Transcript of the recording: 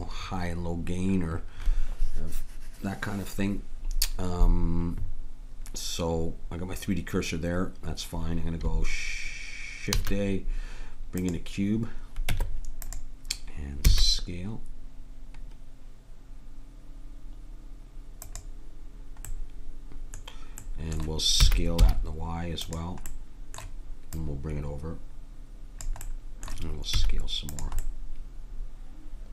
high and low gain or that kind of thing. So I got my 3D cursor there. That's fine. I'm going to go Shift A, bring in a cube, and scale. And we'll scale that in the Y as well. And we'll bring it over. And we'll scale some more.